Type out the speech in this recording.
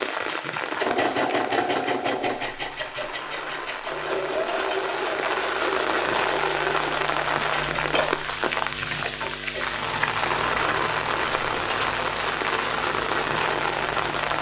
(no speech)